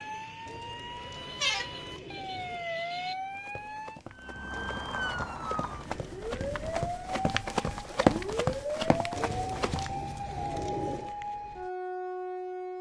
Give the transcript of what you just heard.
(no speech)